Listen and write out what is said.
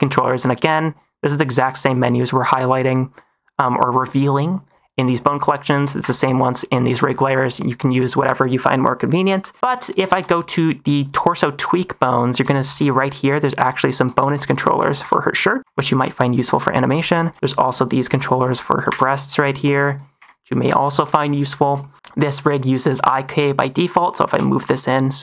controllers. And again, this is the exact same menus we're highlighting or revealing in these bone collections. It's the same ones in these rig layers. You can use whatever you find more convenient. But if I go to the torso tweak bones, you're going to see right here, there's actually some bonus controllers for her shirt, which you might find useful for animation. There's also these controllers for her breasts right here, which you may also find useful. This rig uses IK by default, so if I move this in